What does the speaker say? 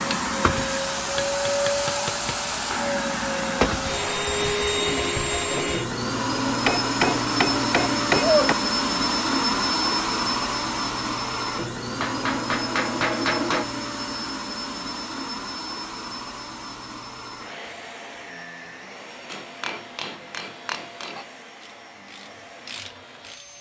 (no speech)